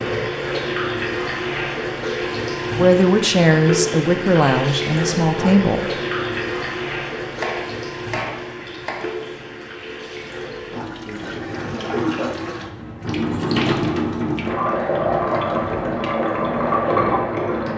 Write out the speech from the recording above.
where there were chairs, a wicker lounge, and a small table.